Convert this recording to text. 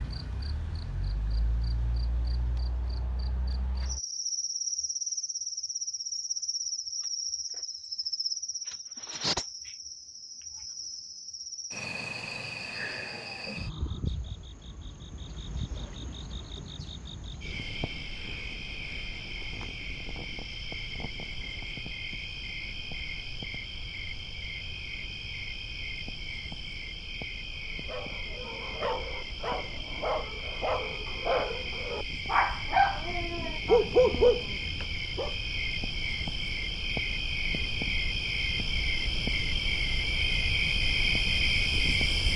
(no speech)